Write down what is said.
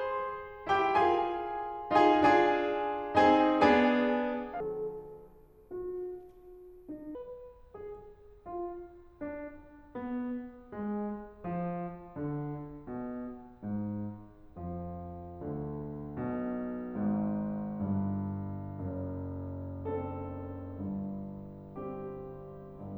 (no speech)